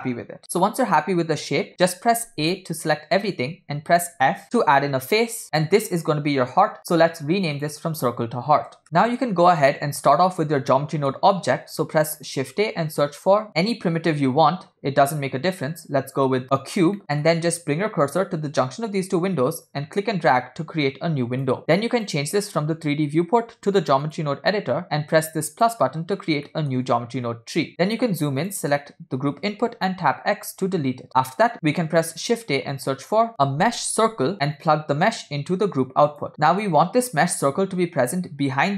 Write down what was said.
with it. So once you're happy with the shape, just press A to select everything and press F to add in a face, and this is going to be your heart. So let's rename this from circle to heart. Now you can go ahead and start off with your geometry node object. So press Shift A and search for any primitive you want. It doesn't make a difference. Let's go with a cube, and then just bring your cursor to the junction of these two windows and click and drag to create a new window. Then you can change this from the 3D viewport to the geometry node editor and press this plus button to create a new geometry node tree. Then you can zoom in, select the group input and tap X to delete it. After that, we can press Shift A and search for a mesh circle and plug the mesh into the group output. Now we want this mesh circle to be present behind